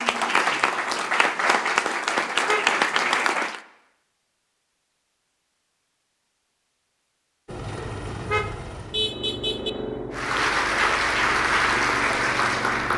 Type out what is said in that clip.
(no speech)